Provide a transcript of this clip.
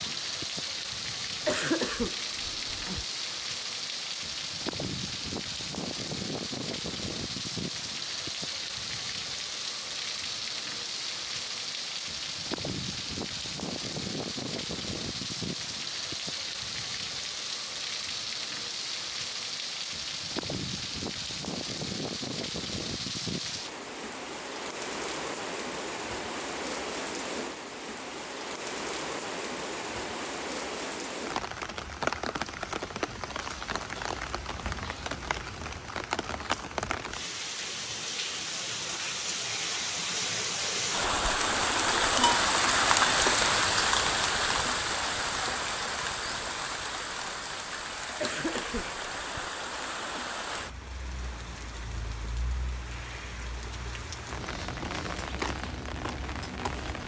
(no speech)